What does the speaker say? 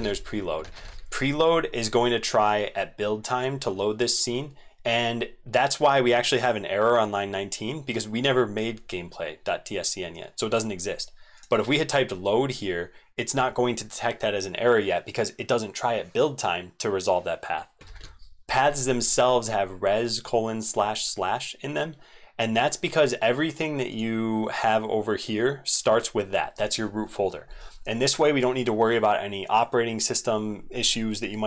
there's preload. Preload is going to try at build time to load this scene, and that's why we actually have an error on line 19, because we never made gameplay.tscn yet, so it doesn't exist. But if we had typed load here, it's not going to detect that as an error yet because it doesn't try at build time to resolve that path. Paths themselves have res:// in them, and that's because everything that you have over here starts with that. That's your root folder. And this way we don't need to worry about any operating system issues that you might